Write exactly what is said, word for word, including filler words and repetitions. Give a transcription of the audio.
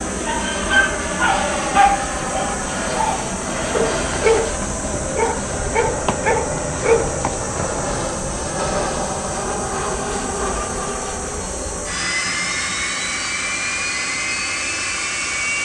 (no speech)